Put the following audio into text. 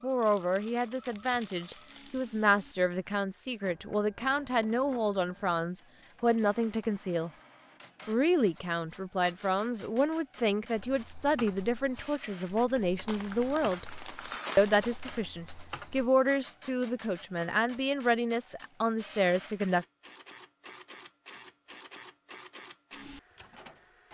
Moreover, he had this advantage. He was master of the Count's secret, while the Count had no hold on Franz, who had nothing to conceal. "Really, Count," replied Franz, "one would think that you had studied the different tortures of all the nations of the world. So that is sufficient. Give orders to the coachman, and be in readiness on the stairs to conduct